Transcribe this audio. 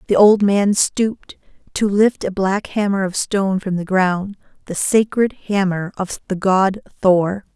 The old man stooped to lift a black hammer of stone from the ground, the sacred hammer of the god Thor.